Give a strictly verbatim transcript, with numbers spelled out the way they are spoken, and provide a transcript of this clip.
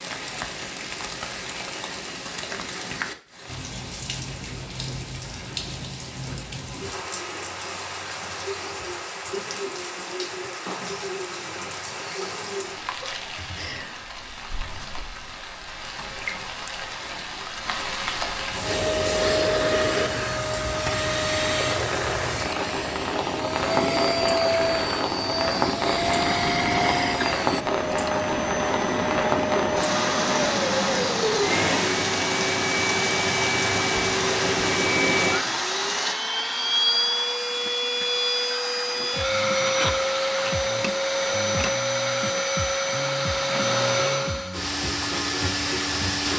(no speech)